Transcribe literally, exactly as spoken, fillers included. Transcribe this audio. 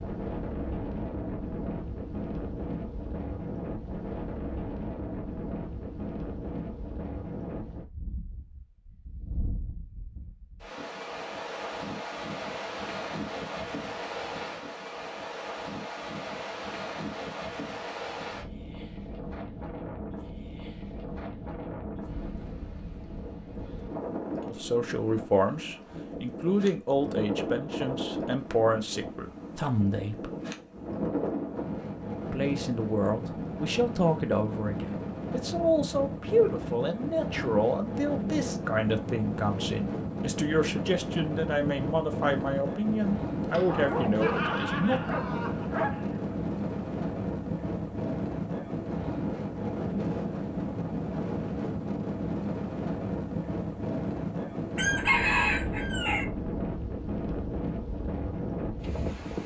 Social reforms, including old age pensions and poor and sick place in the world, we shall talk it over again. It's all so beautiful and natural until this kind of thing comes in. As to your suggestion that I may modify my opinion, I would have you know that it is not.